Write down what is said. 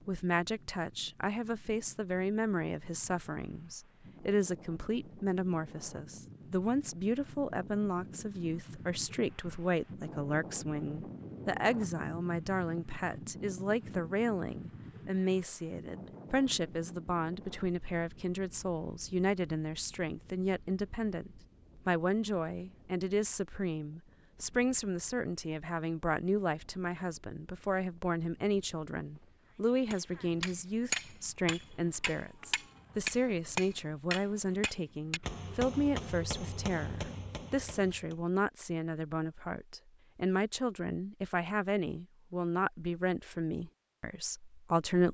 With magic touch I have effaced the very memory of his sufferings. It is a complete metamorphosis. The once beautiful ebon locks of youth are streaked with white like a lark's wing. The exile, my darling pet, is like the railing, emaciated. Friendship is the bond between a pair of kindred souls, united in their strength, and yet independent. My one joy, and it is supreme, springs from the certainty of having brought new life to my husband before I have borne him any children. Louis has regained his youth, strength, and spirits. The serious nature of what I was undertaking filled me at first with terror. This century will not see another Bonaparte, and my children, if I have any, will not be rent from me. Alternate